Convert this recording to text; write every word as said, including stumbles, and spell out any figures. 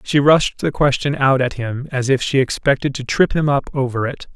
She rushed the question out at him as if she expected to trip him up over it.